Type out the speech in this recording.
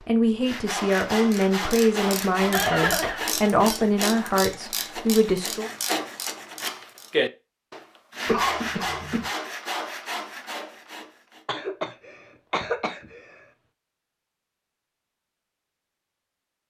and we hate to see our own men praise and admire her, and often in our hearts we would destroy. Good.